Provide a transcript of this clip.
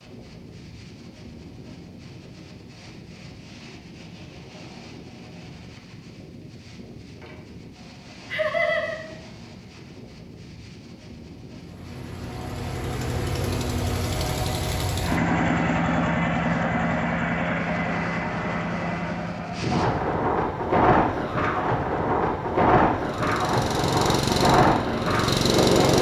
(no speech)